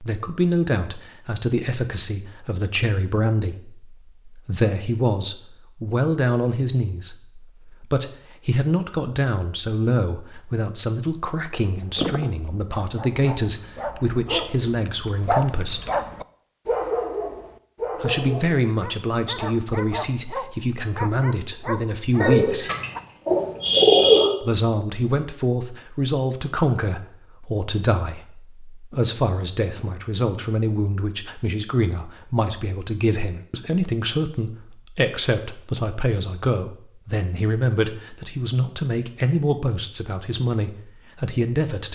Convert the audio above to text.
There could be no doubt as to the efficacy of the cherry brandy. There he was, well down on his knees. But he had not got down so low without some little cracking and straining on the part of the gaiters with which his legs were encompassed. "I should be very much obliged to you for the receipt if you can command it within a few weeks." Thus armed, he went forth, resolved to conquer or to die, as far as death might result from any wound which Mrs. Greenow might be able to give him. "Is anything certain, except that I pay as I go?" Then he remembered that he was not to make any more boasts about his money, and he endeavoured